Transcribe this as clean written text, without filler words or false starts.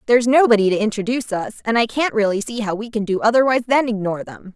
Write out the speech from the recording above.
There's nobody to introduce us, and I can't really see how we can do otherwise than ignore them.